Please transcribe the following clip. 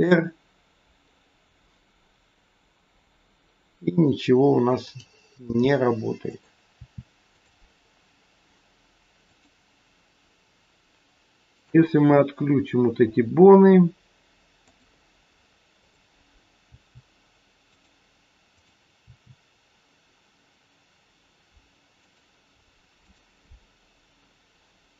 R. И ничего у нас не работает. Если мы отключим вот эти боны,